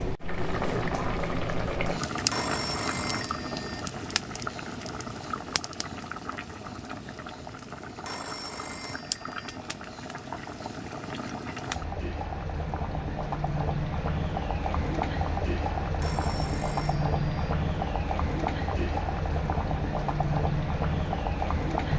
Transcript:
(no speech)